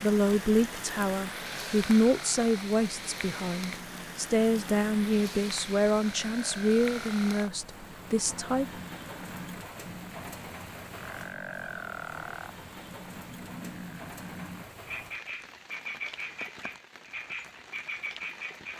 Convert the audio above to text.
The low bleak tower, with naught save wastes behind, stares down the abyss whereon chance reared and nursed this type.